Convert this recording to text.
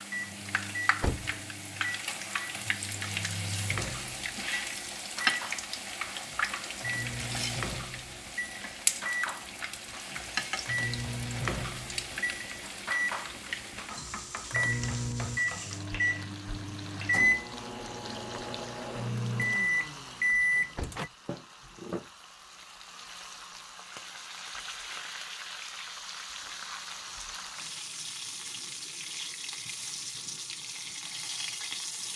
(no speech)